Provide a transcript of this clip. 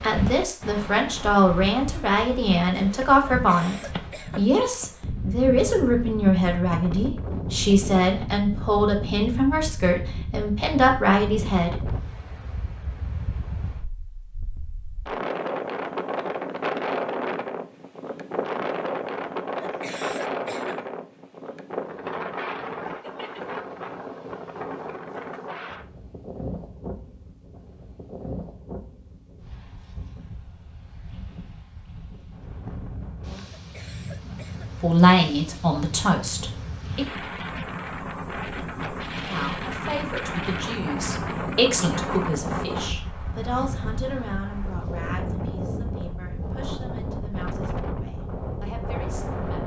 At this the French doll ran to Raggedy Ann and took off her bonnet. "Yes, there is a rip in your head, Raggedy," she said, and pulled a pin from her skirt and pinned up Raggedy's head. For laying it on the toast. Now, a favourite with the Jews. Excellent cookers of fish. The dolls hunted around and brought rags and pieces of paper and pushed them into the mouse's doorway. I have very simple